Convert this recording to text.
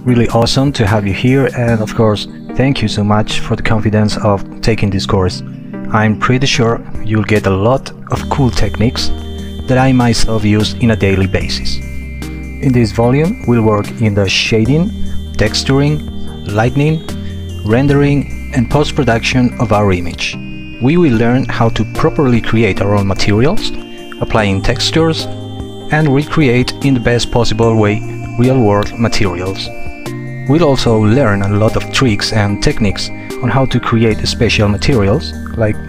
really awesome to have you here, and of course thank you so much for the confidence of taking this course. I'm pretty sure you'll get a lot of cool techniques that I myself use in a daily basis. In this volume we'll work in the shading, texturing, lighting, rendering and post-production of our image. We will learn how to properly create our own materials, applying textures, and recreate in the best possible way real-world materials. We'll also learn a lot of tricks and techniques on how to create special materials, like